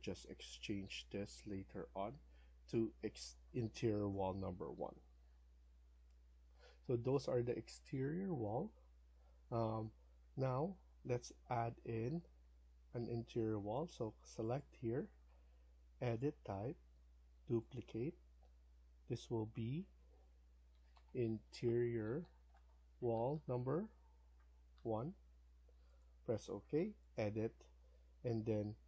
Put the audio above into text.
just exchange this later on to interior wall number 1. So those are the exterior wall. Now let's add in an interior wall. So select here, edit type, duplicate. This will be interior wall number 1. Press OK, edit, and then